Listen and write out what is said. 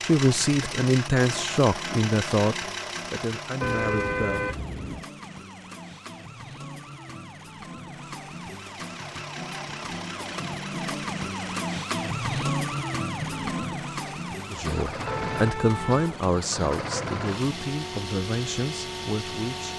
She received an intense shock in the thought that an unmarried girl and confine ourselves to the routine observations with which